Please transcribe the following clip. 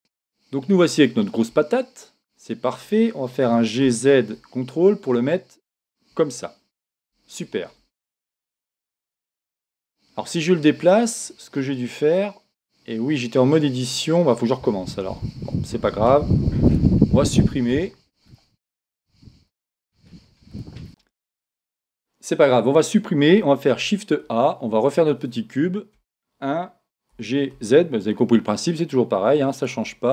Donc nous voici avec notre grosse patate. C'est parfait. On va faire un GZ contrôle pour le mettre comme ça. Super. Alors si je le déplace, ce que j'ai dû faire... Et oui, j'étais en mode édition. Bah, faut que je recommence alors. Bon, c'est pas grave. On va supprimer. C'est pas grave, on va supprimer, on va faire Shift A, on va refaire notre petit cube, 1, G, Z, vous avez compris le principe, c'est toujours pareil, hein, ça ne change pas.